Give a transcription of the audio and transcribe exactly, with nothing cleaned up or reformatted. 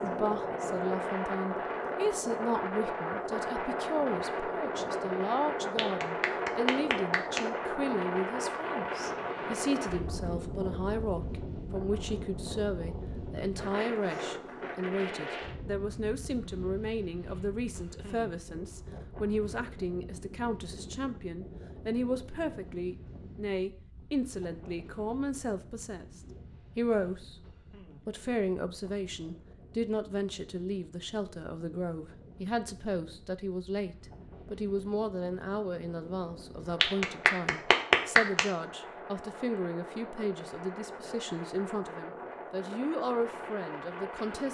"Bah," said La Fontaine, "is it not written that Epicurus purchased a large garden and lived in it tranquilly with his friends?" He seated himself upon a high rock, from which he could survey the entire Reche, and waited. There was no symptom remaining of the recent effervescence when he was acting as the Countess's champion, and he was perfectly, nay, insolently calm and self-possessed. He rose, but fearing observation, did not venture to leave the shelter of the grove. He had supposed that he was late, but he was more than an hour in advance of the appointed time, said the judge, after fingering a few pages of the dispositions in front of him. "That you are a friend of the Comtesse